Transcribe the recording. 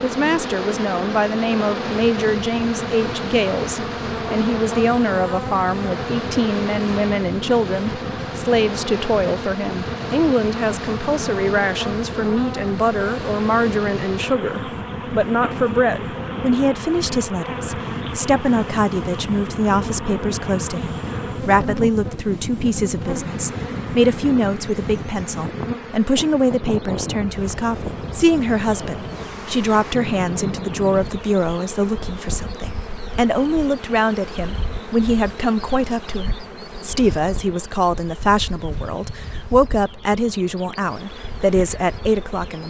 His master was known by the name of Major James H. Gales, and he was the owner of a farm with 18 men, women, and children, slaves to toil for him. England has compulsory rations for meat and butter, or margarine and sugar, but not for bread. When he had finished his letters, Stepan Arkadyevitch moved the office papers close to him, rapidly looked through 2 pieces of business, made a few notes with a big pencil, and pushing away the papers, turned to his coffee. Seeing her husband, she dropped her hands into the drawer of the bureau as though looking for something, and only looked round at him when he had come quite up to her. Stiva, as he was called in the fashionable world, woke up at his usual hour, that is, at 8 o'clock in the